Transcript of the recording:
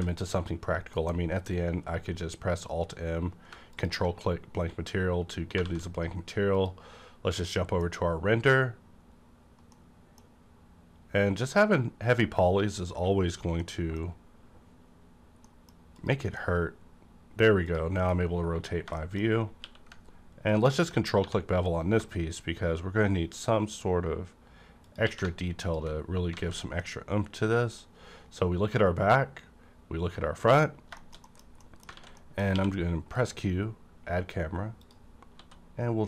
into something practical. I mean, at the end, I could just press Alt-M, Control-click blank material to give these a blank material. Let's just jump over to our render. And just having heavy polys is always going to make it hurt. There we go. Now I'm able to rotate my view. And let's just Control-click bevel on this piece because we're going to need some sort of extra detail to really give some extra oomph to this. So we look at our back, we look at our front, and I'm going to press Q, add camera, and we'll